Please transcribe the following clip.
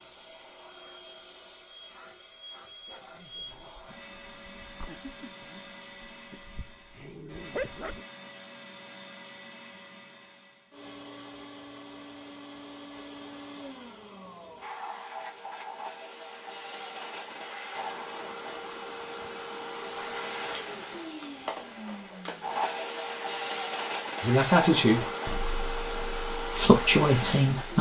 In that attitude, fluctuating